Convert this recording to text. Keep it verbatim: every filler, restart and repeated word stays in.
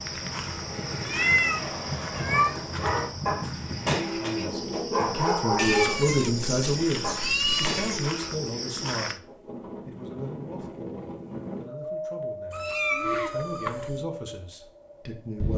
The cat only exploded inside the woods. The cat was no longer smart. It was a little off boy and in a little trouble now. He would turn again to his officers. Did me well.